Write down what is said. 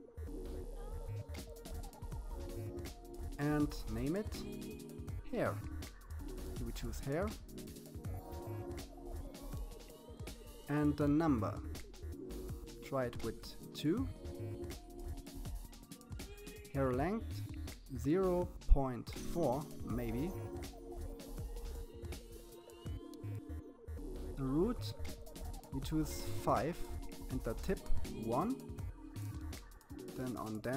and name it hair. Here we choose hair and the number. Try it with 2. Hair length 0.4 maybe. The root we choose 5 and the tip 1. Then on